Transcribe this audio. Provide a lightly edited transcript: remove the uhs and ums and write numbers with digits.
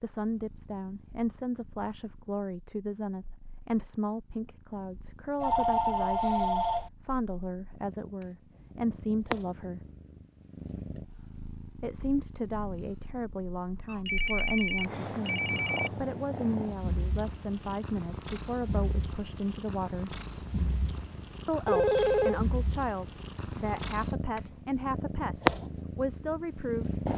The sun dips down, and sends a flash of glory to the zenith, and small pink clouds curl up about the rising moon, fondle her, as it were, and seem to love her. It seemed to Dolly a terribly long time before any answer came, but it was in reality less than 5 minutes before a boat was pushed into the water. Little Elf, an uncle's child, that half a pet and half a pest, was still reproved